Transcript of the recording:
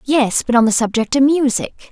Yes, but on the subject of music.